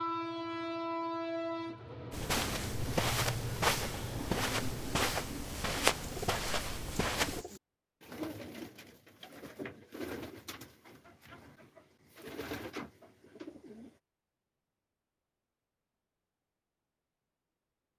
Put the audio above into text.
(no speech)